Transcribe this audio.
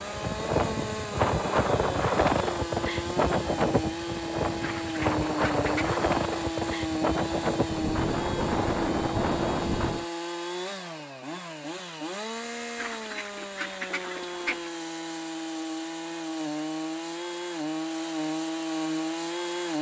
(no speech)